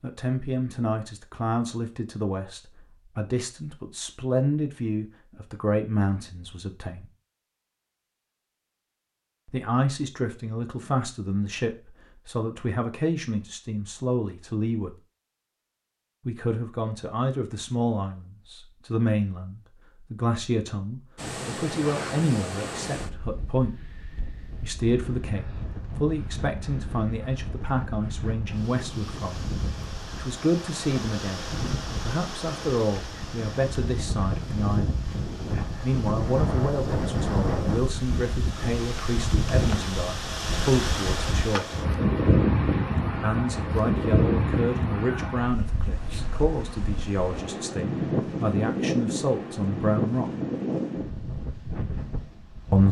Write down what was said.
At 10 p.m. tonight, as the clouds lifted to the west, a distant but splendid view of the great mountains was obtained. The ice is drifting a little faster than the ship, so that we have occasionally to steam slowly to leeward. We could have gone to either of the small islands, to the mainland, the glacier tongue, or pretty well anywhere except Hut Point. We steered for the Cape, fully expecting to find the edge of the pack ice ranging westward from it. It was good to see them again. Perhaps after all, we are better this side of the island. Meanwhile, one of the whaleboats was rolling. Wilson, Griffith, Taylor, Priestley, Evans and I pulled towards the shore. Bands of bright yellow occurred on the rich brown of the cliffs, caused, to the geologists think, by the action of salts on the brown rock.